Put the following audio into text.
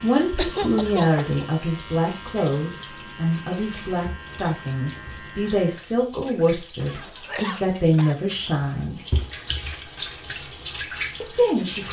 One peculiarity of his black clothes and of his black stockings, be they silk or worsted, is that they never shine. "Again!"